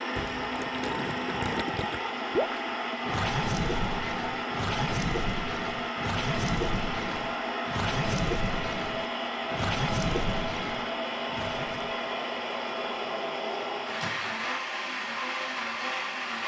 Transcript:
(no speech)